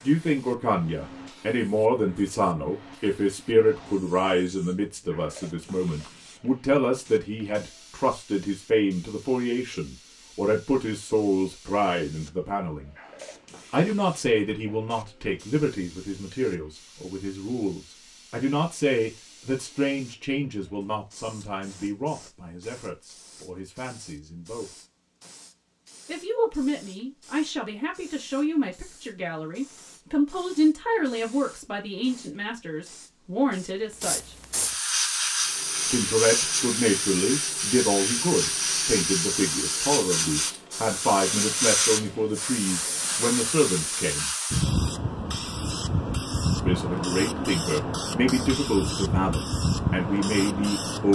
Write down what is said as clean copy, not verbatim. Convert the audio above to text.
Do you think Orkanya, any more than Pisano, if his spirit could rise in the midst of us at this moment, would tell us that he had trusted his fame to the foliation, or had put his soul's pride into the paneling? I do not say that he will not take liberties with his materials, or with his rules. I do not say that strange changes will not sometimes be wrought by his efforts, or his fancies in both. If you will permit me, I shall be happy to show you my picture gallery, composed entirely of works by the ancient masters, warranted as such. Tintoret good-naturedly did all he could, painted the figures tolerably, had 5 minutes left only for the trees, when the servants came. This of a great thinker may be difficult to fathom, and we may be